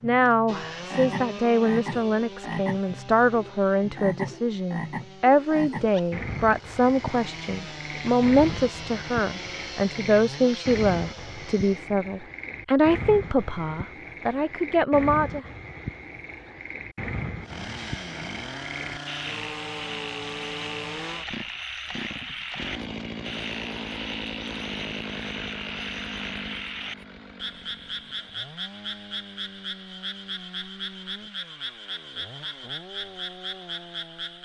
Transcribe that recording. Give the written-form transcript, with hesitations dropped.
Now, since that day when Mr. Lennox came and startled her into a decision, every day brought some question, momentous to her and to those whom she loved, to be settled. And I think, Papa, that I could get Mamma to...